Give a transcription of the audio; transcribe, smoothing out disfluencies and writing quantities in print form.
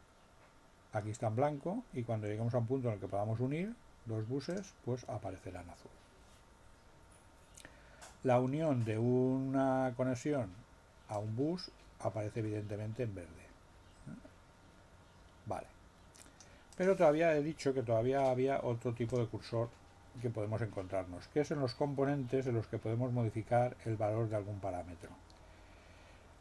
Aquí está en blanco y cuando lleguemos a un punto en el que podamos unir dos buses, pues aparecerá en azul. La unión de una conexión a un bus aparece evidentemente en verde. Vale. Pero todavía he dicho que todavía había otro tipo de cursor que podemos encontrarnos, que es en los componentes en los que podemos modificar el valor de algún parámetro.